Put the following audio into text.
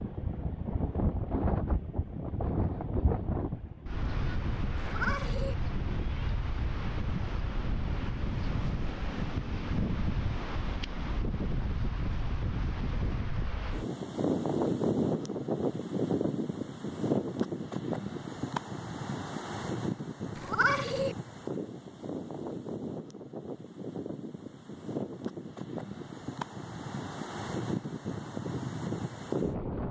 (no speech)